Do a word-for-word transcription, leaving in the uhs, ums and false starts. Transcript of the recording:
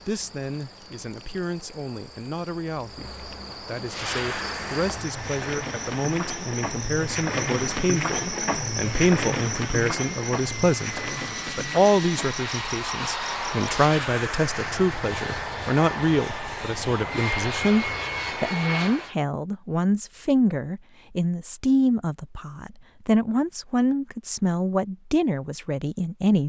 This, then, is an appearance only, and not a reality; that is to say, the rest is pleasure at the moment and in comparison of what is painful, and painful in comparison of what is pleasant. But all these representations, when tried by the test of true pleasure, are not real, but a sort of imposition? That when one held one's finger in the steam of the pot, then at once one could smell what dinner was ready in any